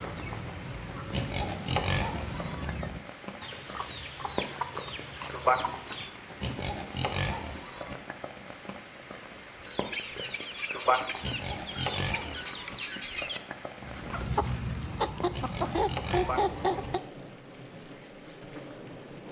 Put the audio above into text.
Pak. Pak.